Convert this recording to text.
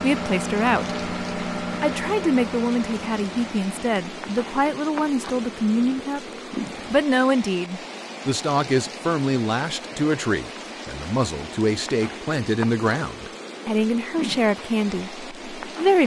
We had placed her out. I tried to make the woman take Hattie Heapy instead, the quiet little one who stole the communion cup. But no, indeed. The stalk is firmly lashed to a tree, and the muzzle to a stake planted in the ground. Hattie and her share of candy. Very